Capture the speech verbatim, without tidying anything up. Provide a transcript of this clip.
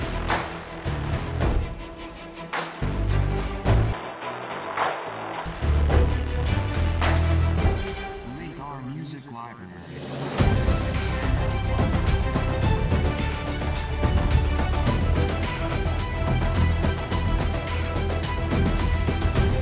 (no speech)